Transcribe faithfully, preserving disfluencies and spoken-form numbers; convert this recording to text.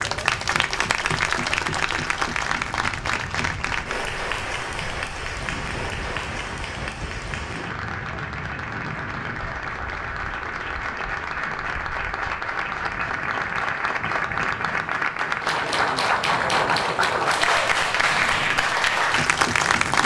(no speech)